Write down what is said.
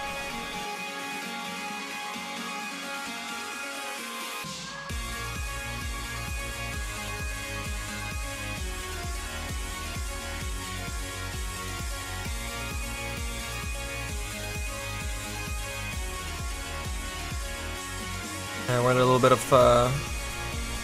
I went a little bit of